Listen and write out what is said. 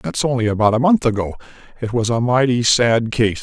That's only about a month ago. It was a mighty sad case.